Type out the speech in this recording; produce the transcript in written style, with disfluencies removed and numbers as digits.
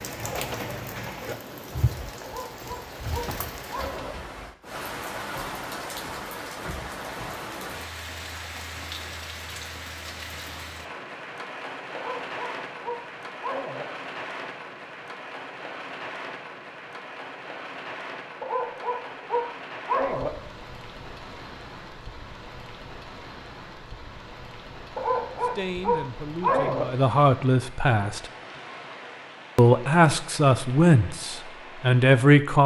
Stained and polluted by the heartless past, asks us whence, and every cause